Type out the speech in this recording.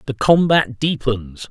The combat deepens.